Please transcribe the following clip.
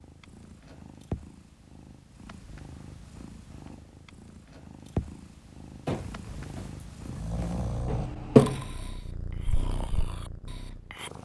(no speech)